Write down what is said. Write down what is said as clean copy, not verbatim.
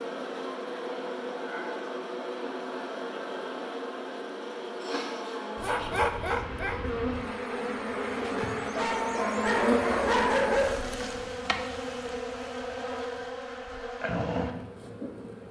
(no speech)